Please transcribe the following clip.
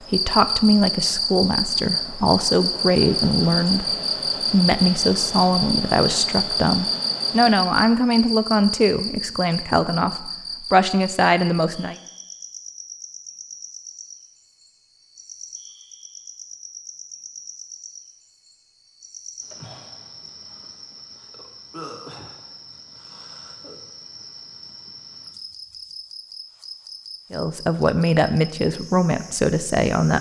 He talked to me like a schoolmaster, all so grave and learned. He met me so solemnly that I was struck dumb. "No, I'm coming to look on too," exclaimed Kalganov, brushing aside in the most nice. Of what made up Mitya's romance, so to say, on that